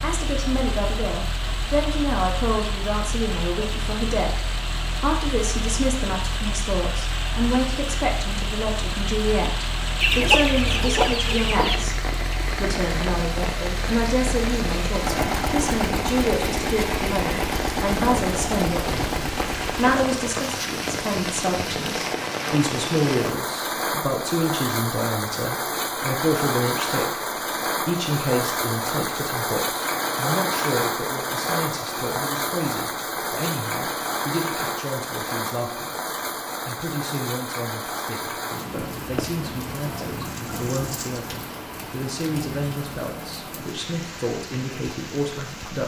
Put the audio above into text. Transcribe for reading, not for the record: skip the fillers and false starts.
As to getting Melly by the girl, directly now I quarrelled with Aunt Selina a week before her death. After this he dismissed the matter from his thoughts, and waited expectant of the letter from Juliet. It's only the dissipated young ass, returned Mary Bethel, and I dare say you may thought so. This meant that Juliet was to give it alone, and Basil spend it. Mallow was disgusted with its kind selfishness. Into a small reel, about 2 inches in diameter, and 1/4 inch thick, each encased in a tight-fitting box. I'm not sure but what the scientist thought he was crazy, but anyhow, he didn't catch on to what he was laughing at, and pretty soon went on with his stick. They seemed to be connected, the one to the other, with a series of endless belts, which Smith thought indicated automatic production